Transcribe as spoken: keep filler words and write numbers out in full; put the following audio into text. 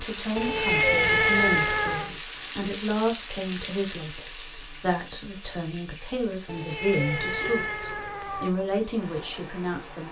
to tell the company Noah's story, and at last came to his latest, that returning the Caliph and Vizier into stores, in relating which he pronounced them